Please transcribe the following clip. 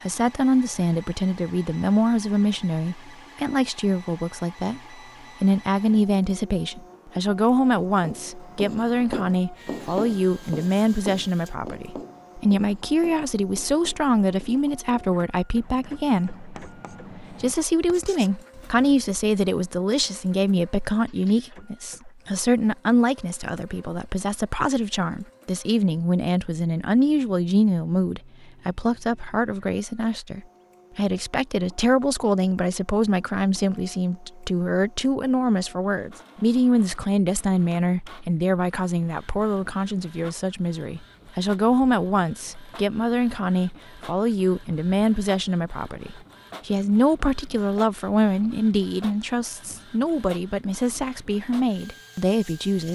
I sat down on the sand and pretended to read the Memoirs of a Missionary. Aunt likes cheerful books like that. In an agony of anticipation. I shall go home at once, get Mother and Connie, follow you, and demand possession of my property. And yet my curiosity was so strong that a few minutes afterward I peeped back again, just to see what he was doing. Connie used to say that it was delicious and gave me a piquant uniqueness, a certain unlikeness to other people that possessed a positive charm. This evening, when Aunt was in an unusually genial mood, I plucked up Heart of Grace and asked her. I had expected a terrible scolding, but I suppose my crime simply seemed to her too enormous for words. Meeting you in this clandestine manner, and thereby causing that poor little conscience of yours such misery. I shall go home at once, get Mother and Connie, follow you, and demand possession of my property. She has no particular love for women, indeed, and trusts nobody but Mrs. Saxby, her maid. They, if he chooses.